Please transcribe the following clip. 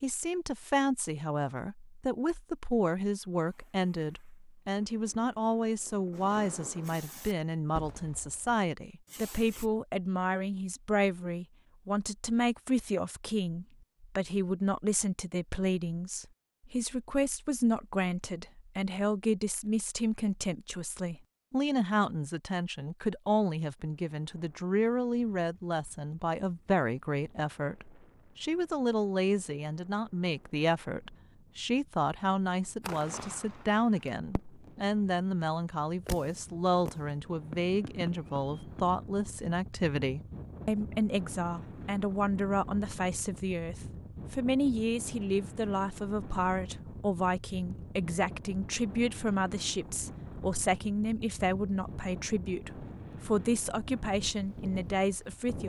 He seemed to fancy, however, that with the poor his work ended, and he was not always so wise as he might have been in Muddleton society. The people, admiring his bravery, wanted to make Frithiof king, but he would not listen to their pleadings. His request was not granted, and Helgi dismissed him contemptuously. Lena Houghton's attention could only have been given to the drearily read lesson by a very great effort. She was a little lazy and did not make the effort. She thought how nice it was to sit down again, and then the melancholy voice lulled her into a vague interval of thoughtless inactivity. "I am an exile and a wanderer on the face of the earth. For many years he lived the life of a pirate or Viking, exacting tribute from other ships, or sacking them if they would not pay tribute. For this occupation, in the days of Frithiof,